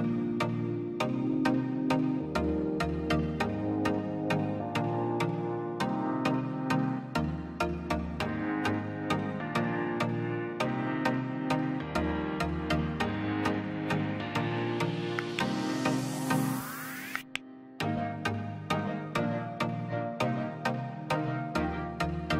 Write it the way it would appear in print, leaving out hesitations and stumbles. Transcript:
(no speech)